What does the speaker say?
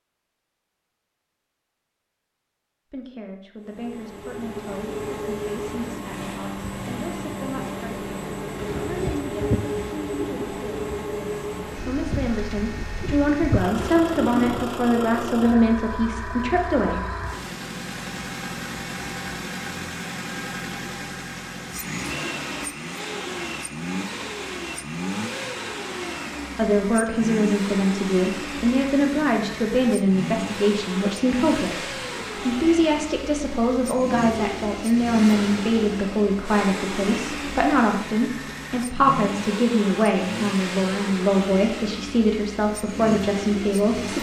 Open carriage with the banker's portmanteau and face and dispatch box, and Joseph will not frighten you. Miss Lamberton drew on her gloves, set up the bonnet before the glass over the mantelpiece, and tripped away. Other work has arisen for them to do, and they have been obliged to abandon an investigation which seemed hopeless. Enthusiastic disciples of old guides at Bolton now and then invaded the holy quiet of the place, but not often, and Papa is to give me away, murmured Laura in a low voice as she seated herself before the dressing table,